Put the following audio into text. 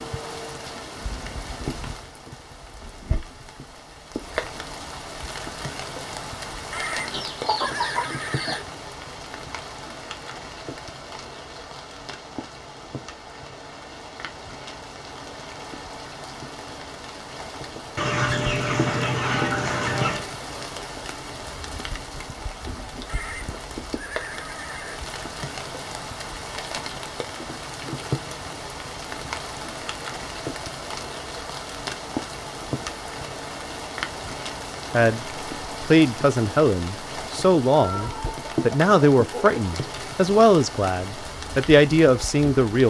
Had played Cousin Helen so long that now they were frightened as well as glad at the idea of seeing the real